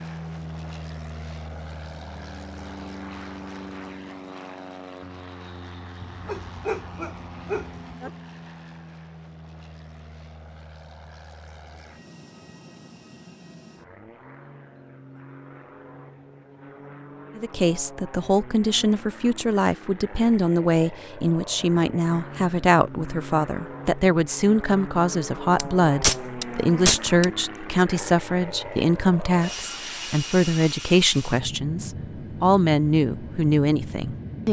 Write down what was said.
The case that the whole condition of her future life would depend on the way in which she might now have it out with her father, that there would soon come causes of hot blood, the English Church, county suffrage, the income tax, and further education questions. All men knew who knew anything.